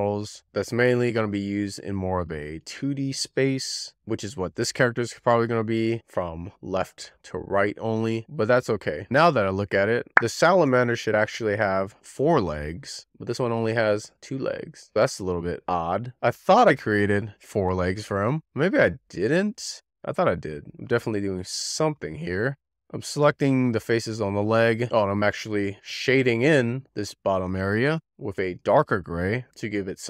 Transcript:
that's mainly going to be used in more of a 2D space, which is what this character is probably going to be, from left to right only, but that's okay. Now that I look at it, the salamander should actually have 4 legs, but this one only has 2 legs. That's a little bit odd. I thought I created 4 legs for him. Maybe I didn't. I thought I did. I'm definitely doing something here. I'm selecting the faces on the leg. Oh, and I'm actually shading in this bottom area with a darker gray to give it